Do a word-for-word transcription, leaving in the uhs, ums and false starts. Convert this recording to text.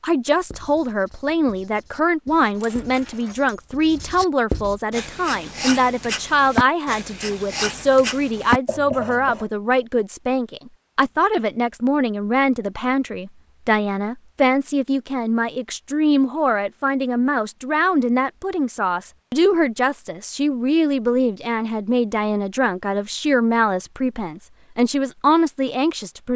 I just told her plainly that currant wine wasn't meant to be drunk three tumblerfuls at a time, and that if a child I had to do with was so greedy I'd sober her up with a right good spanking. I thought of it next morning and ran to the pantry. Diana, fancy if you can my extreme horror at finding a mouse drowned in that pudding sauce. To do her justice, she really believed Anne had made Diana drunk out of sheer malice prepense, and she was honestly anxious to